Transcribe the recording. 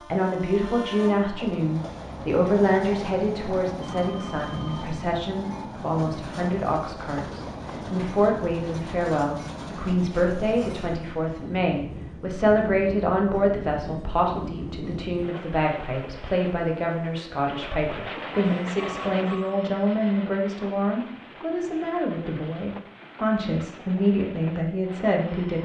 And on a beautiful June afternoon, the overlanders headed towards the setting sun in a procession of almost 100 ox carts, and before it waved in farewell. The Queen's birthday, the 24th of May, was celebrated on board the vessel pottle deep to the tune of the bagpipes played by the Governor's Scottish piper. "Goodness," exclaimed the old gentleman in the greatest alarm. "What is the matter with the boy?" Conscious immediately that he had said what he did